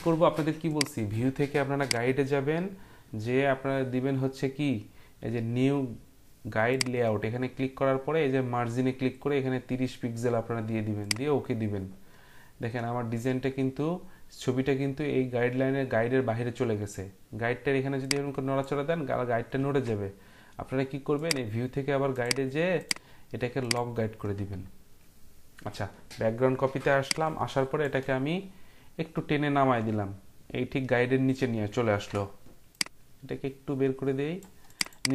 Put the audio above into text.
করব আপনাদের কি বলছি ভিউ থেকে আপনারা গাইডে যাবেন যে আপনারা দিবেন হচ্ছে কি এই যে নিউ গাইড লেআউট এখানে ক্লিক করার পরে এই যে মার্জিনে ক্লিক করে এখানে 30 পিক্সেল আপনারা দিয়ে দিবেন দিয়ে ওকে দিবেন দেখেন আমার ডিজাইনটা কিন্তু ছবিটা কিন্তু এই গাইডলাইনের গাইডের বাইরে চলে গেছে গাইডটার এখানে যদি এরকম করে নড়াচড়া দেন গাইডটা নড়ে যাবে আপনারা কি করবেন এই ভিউ থেকে আবার গাইডে যে এটাকে লক গাইড করে দিবেন আচ্ছা ব্যাকগ্রাউন্ড কপিতে আসলাম আসার পরে এটাকে আমি একটু টেনে নামাই দিলাম এই ঠিক গাইডের নিচে নিয়ে চলে আসলো এটাকে একটু বের করে দেই